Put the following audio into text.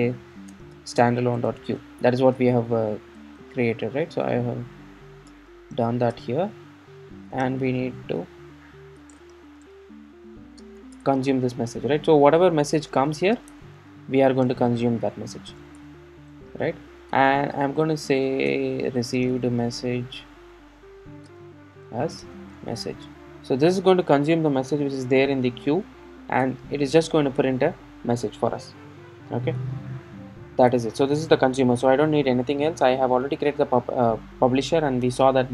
standalone.q. That is what we have created, right? So I have done that here, and we need to consume this message, right? So whatever message comes here, we are going to consume that message, right? And I'm going to say received message as message. So this is going to consume the message which is there in the queue, and it is just going to print a message for us. Okay, that is it. So this is the consumer, so I don't need anything else. I have already created the publisher, and we saw that